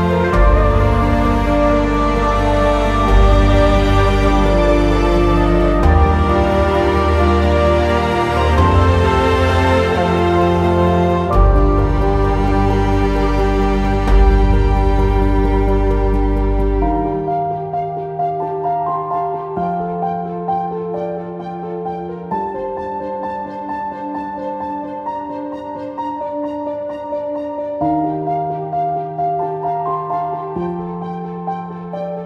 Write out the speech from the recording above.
(no speech)